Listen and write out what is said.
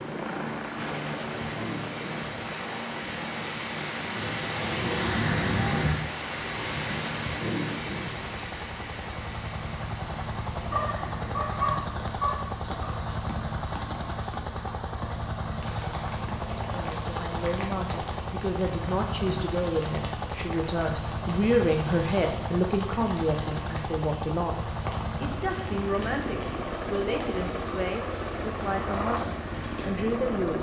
Very much, because I did not choose to go with him, she returned, rearing her head and looking calmly at him as they walked along. It does seem romantic, related in this way, replied her mother, and drew them yours